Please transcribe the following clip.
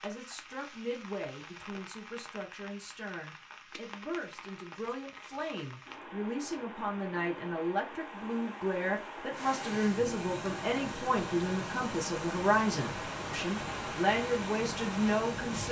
As it struck midway between superstructure and stern, it burst into brilliant flame, releasing upon the night an electric blue glare that must have been visible from any point within the compass of the horizon. Lanyard wasted no